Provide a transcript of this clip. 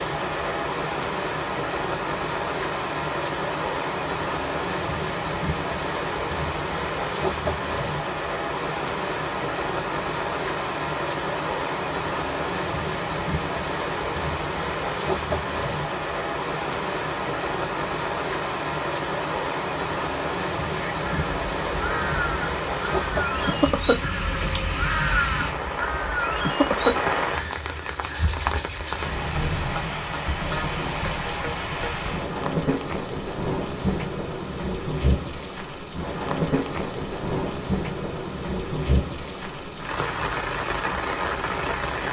(no speech)